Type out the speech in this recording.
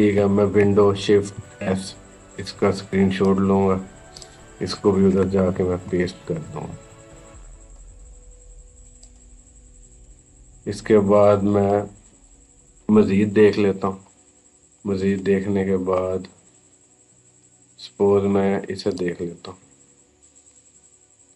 ठीक है, मैं विंडो शिफ्ट एस इसका स्क्रीनशॉट लूँगा, इसको भी उधर जाके मैं पेस्ट कर दूँगा। इसके बाद मैं मज़ीद देख लेता हूँ। मज़ीद देखने के बाद सपोज मैं इसे देख लेता हूँ।